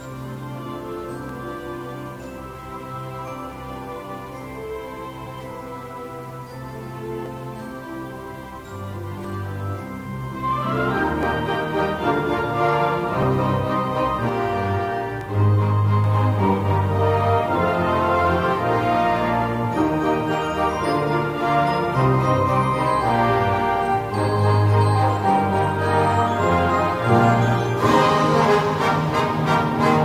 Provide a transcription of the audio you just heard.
(no speech)